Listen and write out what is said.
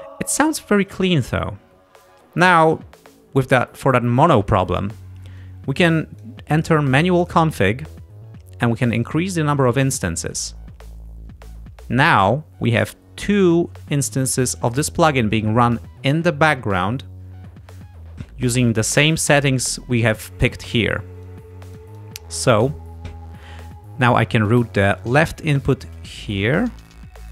It sounds very clean though. Now, for that mono problem, we can enter manual config and we can increase the number of instances. Now we have 2 instances of this plugin being run in the background using the same settings we have picked here. So now I can route the left input here